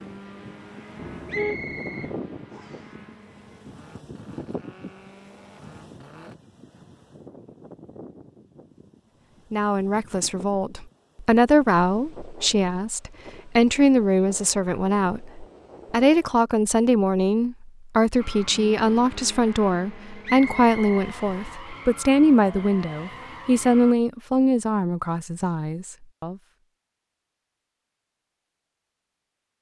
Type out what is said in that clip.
now in reckless revolt. "Another row?" she asked, entering the room as the servant went out. At 8 o'clock on Sunday morning, Arthur Peachy unlocked his front door and quietly went forth. But standing by the window, he suddenly flung his arm across his eyes.